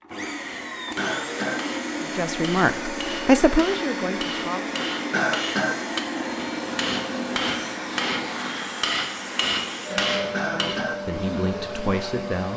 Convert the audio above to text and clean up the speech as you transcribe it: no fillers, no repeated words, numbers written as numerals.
just remarked. I suppose you're going to talk. Then he blinked twice at Dal.